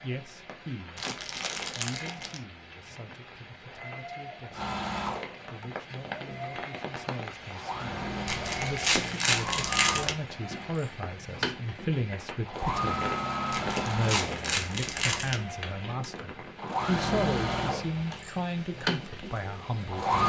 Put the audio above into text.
Yes, he, even he, was subject to the fatality of destiny, for which not being mortals themselves can escape. And the spectacle of such calamities horrifies us in filling us with pity. No one can lick the hands of her master, whose sorrows she seemed trying to comfort by her humble